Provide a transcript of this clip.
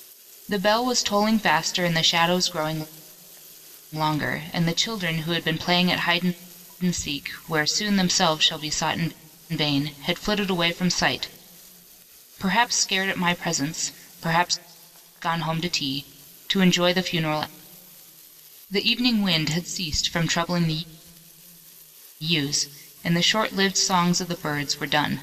The bell was tolling faster and the shadows growing longer, and the children who had been playing at hide and seek, where soon themselves shall be sought in vain, had flitted away from sight, perhaps scared at my presence, perhaps gone home to tea, to enjoy the funeral. The evening wind had ceased from troubling the yews, and the short-lived songs of the birds were done.